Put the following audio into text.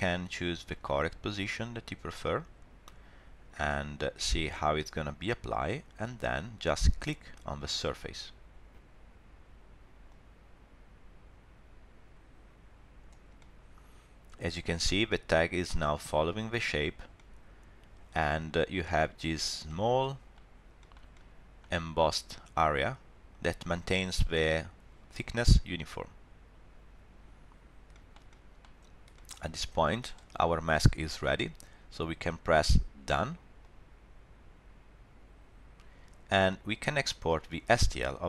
can choose the correct position that you prefer and see how it's gonna be applied, and then just click on the surface. As you can see, the tag is now following the shape, and you have this small embossed area that maintains the thickness uniform. At this point, our mask is ready, so we can press Done, and we can export the STL of